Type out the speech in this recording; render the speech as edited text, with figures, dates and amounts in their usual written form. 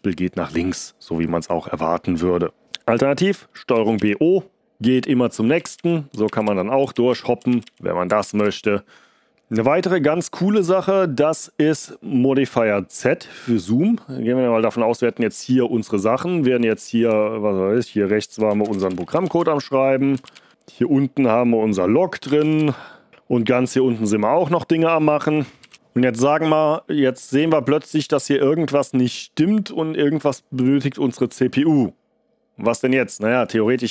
geht nach links, so wie man es auch erwarten würde. Alternativ, Steuerung BO geht immer zum nächsten. So kann man dann auch durchhoppen, wenn man das möchte. Eine weitere ganz coole Sache, das ist Modifier Z für Zoom. Gehen wir mal davon aus, wir hätten jetzt hier unsere Sachen, werden jetzt hier, was weiß ich, hier rechts waren wir unseren Programmcode am Schreiben. Hier unten haben wir unser Log drin und ganz hier unten sind wir auch noch Dinge am Machen. Und jetzt sagen wir, jetzt sehen wir plötzlich, dass hier irgendwas nicht stimmt und irgendwas benötigt unsere CPU. Was denn jetzt? Naja, theoretisch